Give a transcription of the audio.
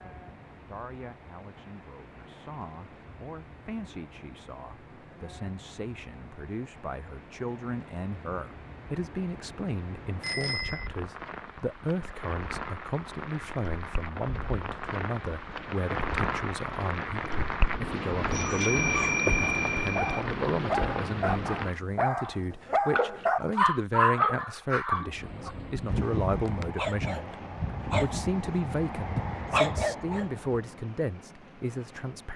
Daria Alexandrovna saw, or fancied she saw, the sensation produced by her children and her. It has been explained in former chapters that earth currents are constantly flowing from one point to another where the potentials are unequal. If we go up in a balloon, we have to depend upon the barometer as a means of measuring altitude, which, owing to the varying atmospheric conditions, is not a reliable mode of measurement. Which seem to be vacant, since steam before it is condensed is as transparent